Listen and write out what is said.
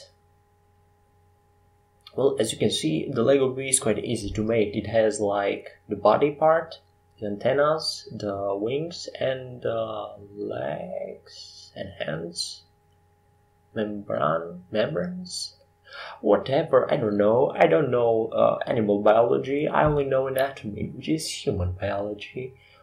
Well, as you can see, the Lego Bee is quite easy to make. It has like the body part, the antennas, the wings, and the legs and hands, membranes, whatever. I don't know animal biology. I only know anatomy, which is human biology.